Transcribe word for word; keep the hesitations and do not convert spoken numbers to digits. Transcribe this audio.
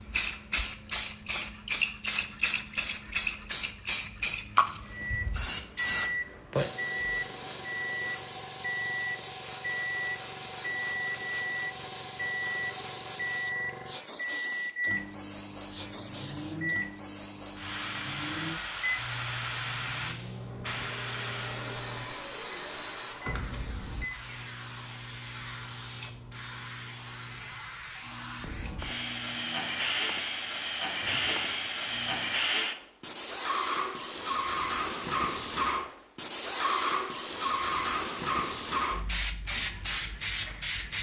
(no speech)